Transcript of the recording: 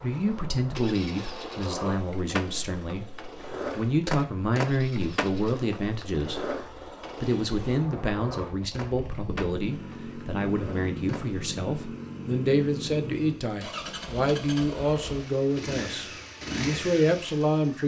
"Do you pretend to believe," Mrs. Lambole resumed sternly, "when you talk of my marrying you for worldly advantages, that it was within the bounds of reasonable probability that I would have married you for yourself?" Then David said to Ittai, "Why do you also go with us? In this way Absalom treats